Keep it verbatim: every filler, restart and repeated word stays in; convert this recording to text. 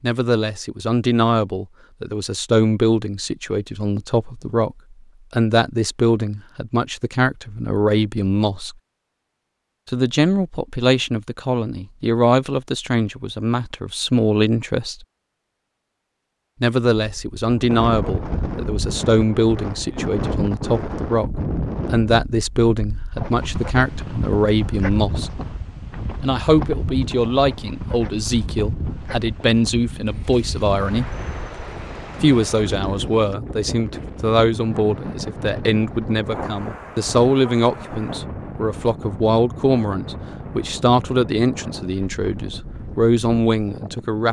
Nevertheless, it was undeniable that there was a stone building situated on the top of the rock, and that this building had much the character of an Arabian mosque. To the general population of the colony, the arrival of the stranger was a matter of small interest. Nevertheless, it was undeniable that there was a stone building situated on the top of the rock, and that this building had much the character of an Arabian mosque. And I hope it will be to your liking, old Ezekiel, added Ben Zoof in a voice of irony. Few as those hours were, they seemed to, to those on board as if their end would never come. The sole living occupants were a flock of wild cormorants, which, startled at the entrance of the intruders, rose on wing and took a rapid